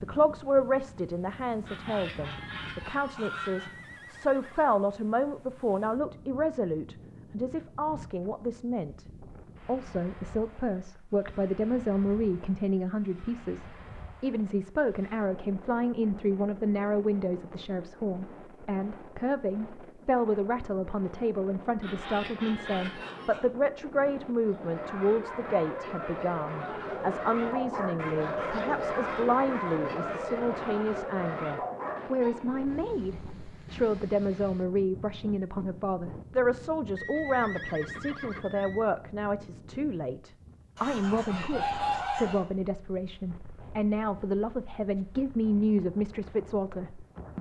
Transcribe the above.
The clogs were arrested in the hands that held them. The countenances, so fell not a moment before, now looked irresolute, and as if asking what this meant. Also a silk purse, worked by the demoiselle Marie, containing 100 pieces. Even as he spoke, an arrow came flying in through one of the narrow windows of the sheriff's hall, and, curving, fell with a rattle upon the table in front of the startled Mincin. But the retrograde movement towards the gate had begun, as unreasoningly, perhaps as blindly as the simultaneous anger. "Where is my maid?" shrilled the demoiselle Marie, rushing in upon her father. "There are soldiers all round the place, seeking for their work, now it is too late." "I am Robin Hood," said Robin in desperation. "And now, for the love of heaven, give me news of Mistress Fitzwalter."